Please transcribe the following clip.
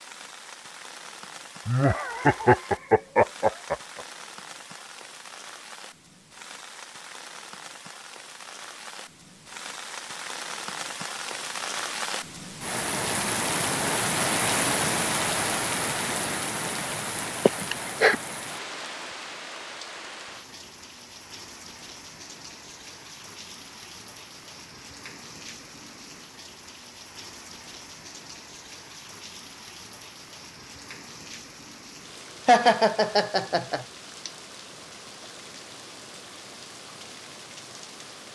(no speech)